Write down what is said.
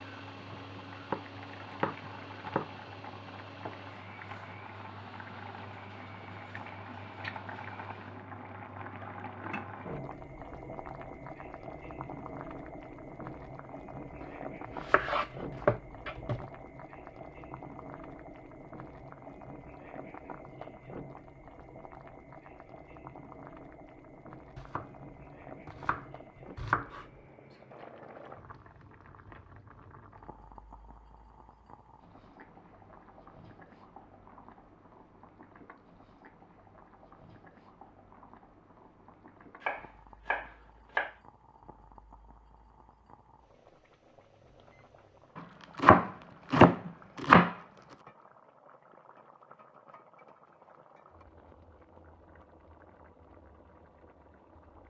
(no speech)